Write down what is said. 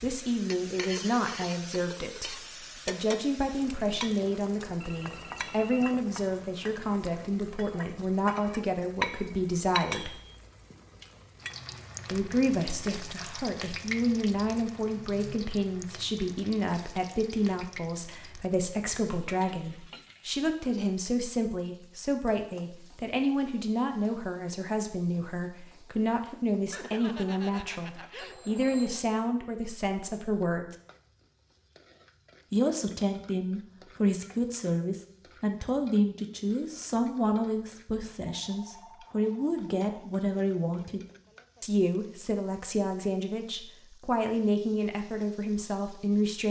This evening it was not I observed it. But judging by the impression made on the company, everyone observed that your conduct and deportment were not altogether what could be desired. It would grieve us to heart if you and your 49 brave companions should be eaten up at 50 mouthfuls by this execrable dragon. She looked at him so simply, so brightly, that anyone who did not know her as her husband knew her could not have noticed anything unnatural, either in the sound or the sense of her words. He also thanked him for his good service and told him to choose some one of his possessions, for he would get whatever he wanted. "You," said Alexey Alexandrovitch, quietly making an effort over himself and restraining